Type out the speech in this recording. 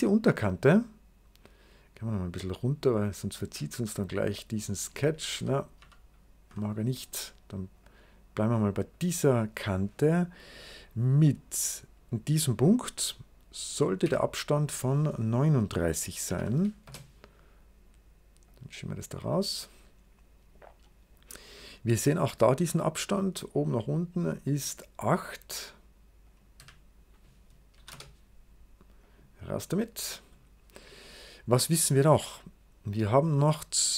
Die Unterkante. Kann man noch mal ein bisschen runter, weil sonst verzieht es uns dann gleich diesen Sketch. Na, mag er nicht. Dann bleiben wir mal bei dieser Kante. Mit diesem Punkt sollte der Abstand von 39 sein. Dann schieben wir das da raus. Wir sehen auch da diesen Abstand. Oben nach unten ist 8. Raus damit. Was wissen wir noch? Wir haben noch